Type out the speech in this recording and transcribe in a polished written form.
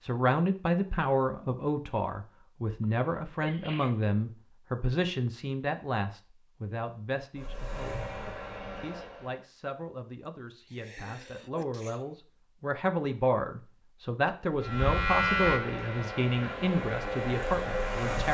Surrounded by the power of O Tar, with never a friend among them, her position seemed at last without vestige of hope. These, like several of the others he had passed at lower levels, were heavily barred, so that there was no possibility of his gaining ingress to the apartment where Tara